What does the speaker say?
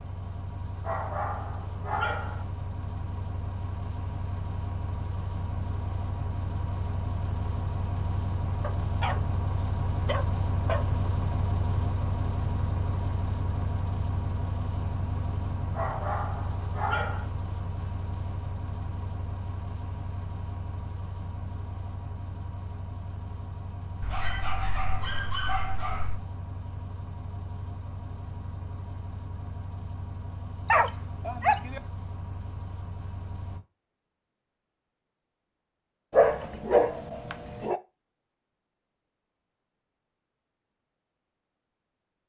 (no speech)